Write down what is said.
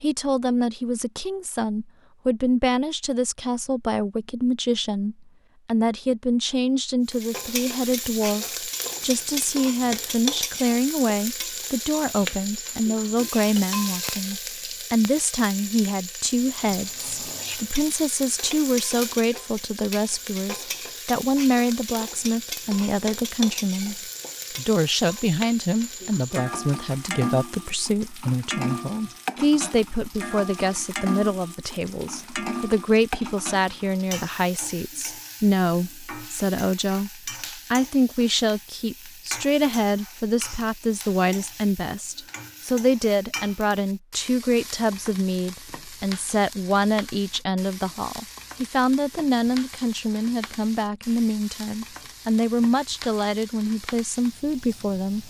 He told them that he was a king's son who had been banished to this castle by a wicked magician, and that he had been changed into the three-headed dwarf. Just as he had finished clearing away, the door opened, and the little gray man walked in. And this time he had 2 heads. The princesses too were so grateful to the rescuers that one married the blacksmith and the other the countryman. The door shut behind him, and the blacksmith had to give up the pursuit and return home. These they put before the guests at the middle of the tables, for the great people sat here near the high seats. "No," said Ojo, "I think we shall keep straight ahead, for this path is the widest and best." So they did, and brought in 2 great tubs of mead, and set one at each end of the hall. He found that the nun and the countryman had come back in the meantime, and they were much delighted when he placed some food before them,